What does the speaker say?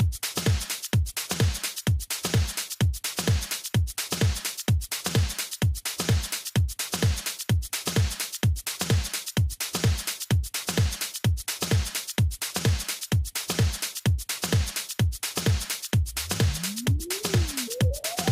(no speech)